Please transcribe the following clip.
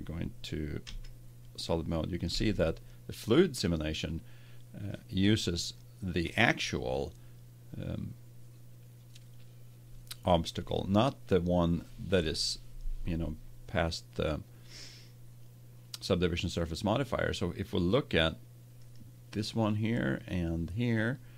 going to solid mode, you can see that the fluid simulation uses the actual obstacle, not the one that is, you know, past the subdivision surface modifier. So if we look at this one here and here,